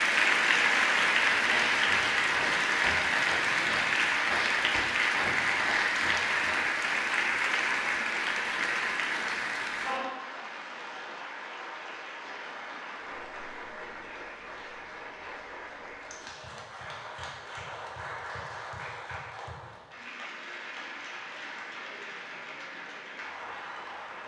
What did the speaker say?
(no speech)